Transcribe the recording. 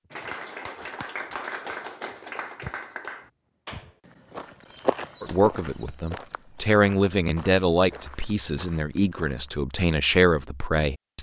Work of it with them, tearing living and dead alike to pieces in their eagerness to obtain a share of the prey.